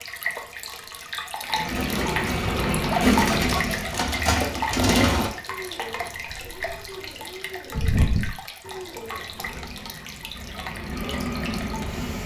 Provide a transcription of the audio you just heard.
(no speech)